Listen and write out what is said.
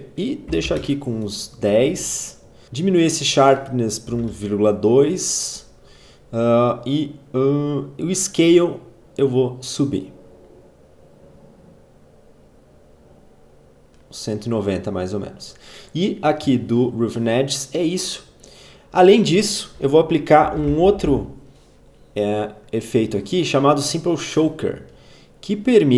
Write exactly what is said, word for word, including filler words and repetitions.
E deixar aqui com uns dez. Diminuir esse sharpness para um vírgula dois. Uh, e uh, o scale eu vou subir. cento e noventa mais ou menos. E aqui do Rough Edges é isso. Além disso, eu vou aplicar um outro é, efeito aqui chamado Simple Choker, que permite